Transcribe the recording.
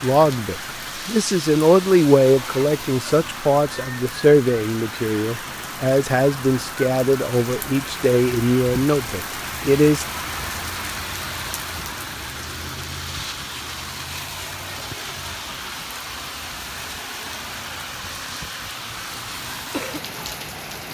logbook. This is an orderly way of collecting such parts of the surveying material as has been scattered over each day in your notebook. It is